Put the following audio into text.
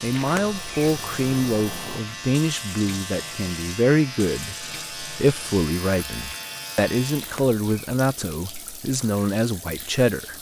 A mild full cream loaf of Danish blue that can be very good if fully ripened. That isn't colored with annatto is known as white cheddar.